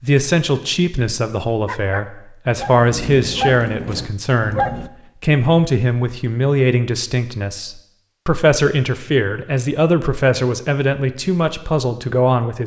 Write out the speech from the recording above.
The essential cheapness of the whole affair, as far as his share in it was concerned, came home to him with humiliating distinctness. The professor interfered, as the other professor was evidently too much puzzled to go on with his